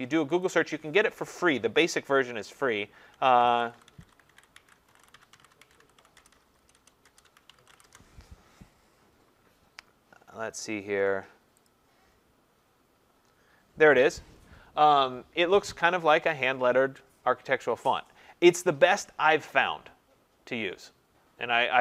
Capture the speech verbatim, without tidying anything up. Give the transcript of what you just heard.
You do a Google search, you can get it for free. The basic version is free. Uh, let's see here. There it is. Um, it looks kind of like a hand-lettered architectural font. It's the best I've found to use. And I, I